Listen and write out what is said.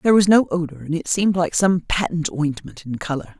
There was no odor, and it seemed like some patent ointment in color.